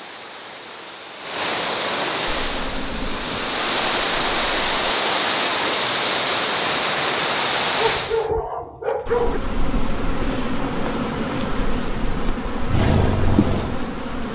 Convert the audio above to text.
(no speech)